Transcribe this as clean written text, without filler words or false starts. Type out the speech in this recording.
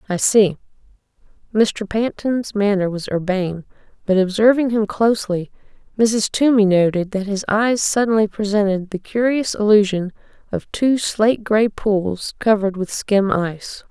I see. Mr. Panton's manner was urbane, but observing him closely, Mrs. Toomey noted that his eyes suddenly presented the curious illusion of 2 slate-gray pools covered with skim ice.